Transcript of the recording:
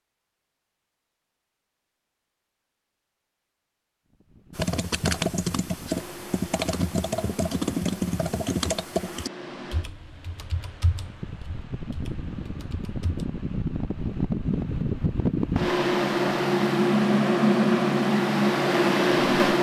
(no speech)